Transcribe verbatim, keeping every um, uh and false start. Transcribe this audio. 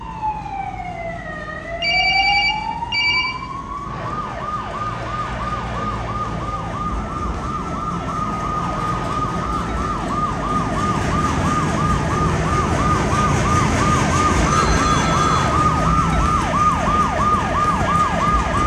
(no speech)